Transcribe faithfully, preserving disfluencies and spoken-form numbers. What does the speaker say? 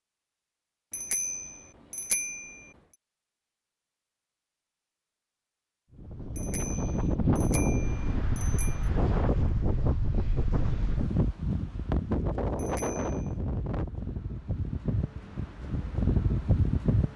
(no speech)